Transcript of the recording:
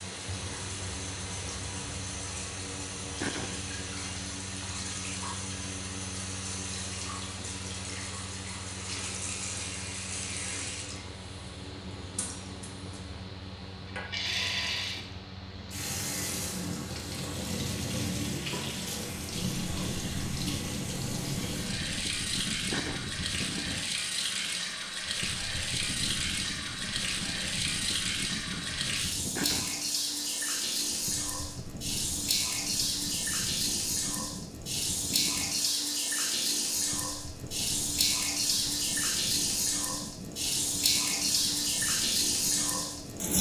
(no speech)